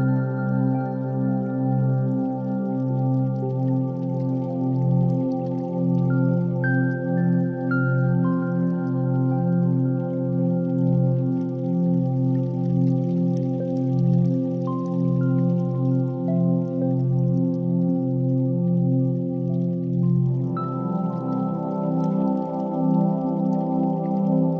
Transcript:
(no speech)